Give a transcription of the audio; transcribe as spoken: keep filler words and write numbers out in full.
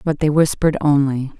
but they whispered only.